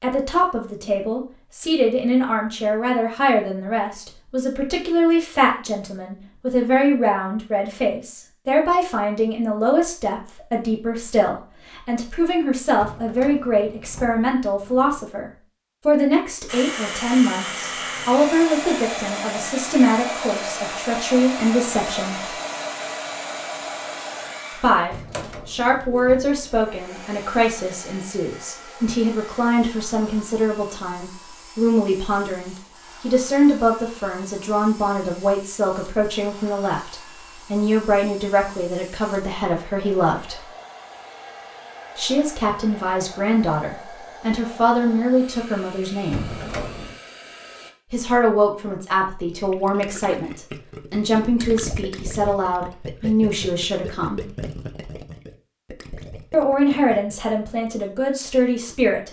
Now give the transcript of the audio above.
At the top of the table, seated in an armchair rather higher than the rest, was a particularly fat gentleman with a very round red face, thereby finding in the lowest depth a deeper still, and proving herself a very great experimental philosopher. For the next 8 or 10 months, Oliver was the victim of a systematic course of treachery and deception. 5. Sharp words are spoken, and a crisis ensues. And he had reclined for some considerable time, gloomily pondering. He discerned above the ferns a drawn bonnet of white silk approaching from the left, and Eobright knew directly that it covered the head of her he loved. She is Captain Vi's granddaughter, and her father merely took her mother's name. His heart awoke from its apathy to a warm excitement, and jumping to his feet, he said aloud, he knew she was sure to come. Or inheritance had implanted a good, sturdy spirit